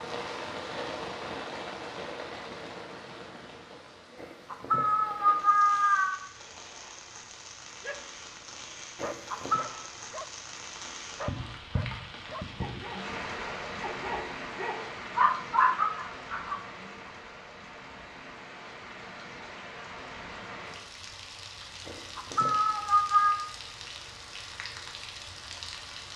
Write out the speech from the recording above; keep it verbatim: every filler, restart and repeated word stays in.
(no speech)